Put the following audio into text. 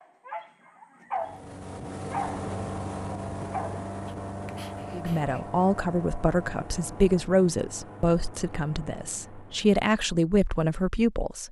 Big meadow, all covered with buttercups as big as roses. Boasts had come to this. She had actually whipped one of her pupils.